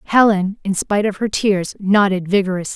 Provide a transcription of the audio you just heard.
Helen, in spite of her tears, nodded vigorously.